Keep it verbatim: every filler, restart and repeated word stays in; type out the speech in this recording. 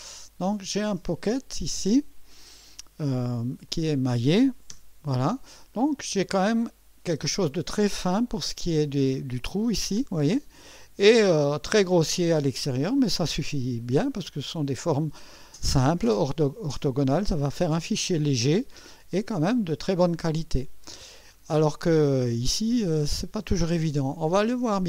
Donc j'ai un pocket ici euh, qui est maillé. Voilà. Donc j'ai quand même quelque chose de très fin pour ce qui est des, du trou ici, vous voyez, et euh, très grossier à l'extérieur, mais ça suffit bien parce que ce sont des formes simples, ortho orthogonales, ça va faire un fichier léger et quand même de très bonne qualité. Alors que ici, euh, c'est pas toujours évident. On va le voir bien.